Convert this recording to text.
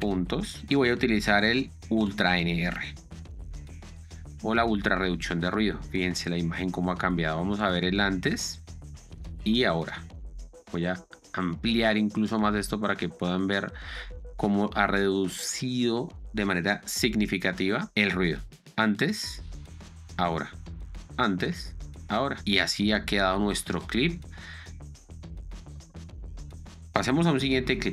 puntos y voy a utilizar el Ultra NR o la ultra reducción de ruido. Fíjense la imagen cómo ha cambiado. Vamos a ver el antes y ahora. Voy a ampliar incluso más esto para que puedan ver cómo ha reducido de manera significativa el ruido. Antes, ahora, antes, ahora. Y así ha quedado nuestro clip. Pasemos a un siguiente clip.